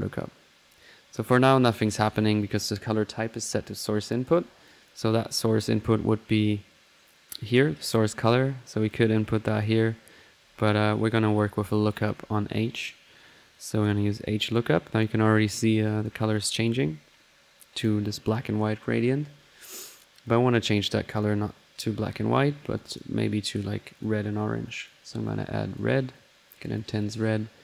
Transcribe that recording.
lookup. So for now, nothing's happening because the color type is set to source input. So that source input would be here, the source color. So we could input that here, but we're going to work with a lookup on H. So we're going to use H lookup. Now you can already see the color is changing to this black and white gradient. But I want to change that color not to black and white, but maybe to like red and orange. So I'm going to add red, get intense red,